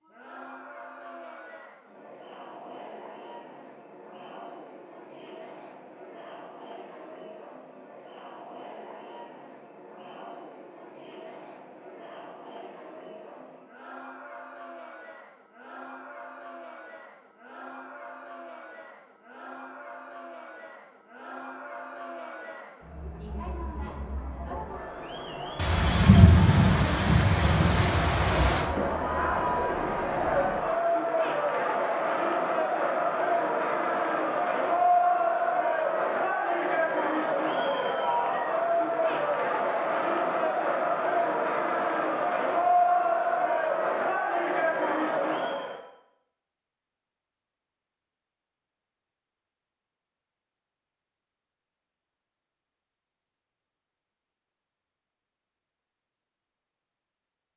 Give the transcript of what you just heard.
(no speech)